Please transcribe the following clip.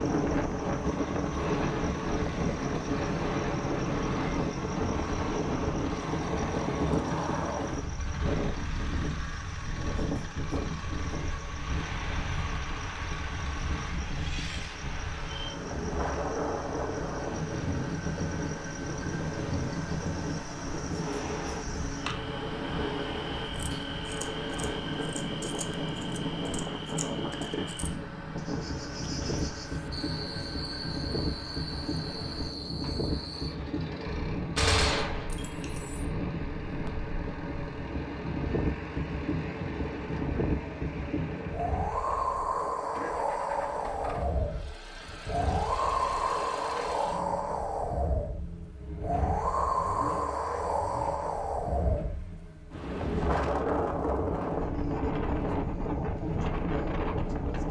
(no speech)